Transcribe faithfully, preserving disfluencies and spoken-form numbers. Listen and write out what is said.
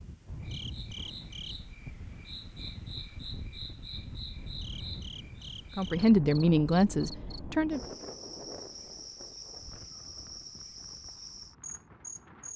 Comprehended their meaning glances, turned it.